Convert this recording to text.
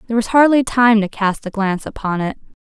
There was hardly time to cast a glance upon it.